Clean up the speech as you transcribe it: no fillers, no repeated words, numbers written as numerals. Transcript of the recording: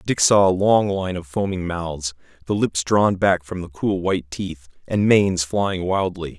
Dick saw a long line of foaming mouths, the lips drawn back from the cool white teeth, and manes flying wildly.